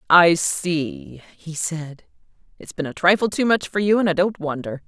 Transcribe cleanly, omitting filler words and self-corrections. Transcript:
"I see," he said. "It's been a trifle too much for you, and I don't wonder.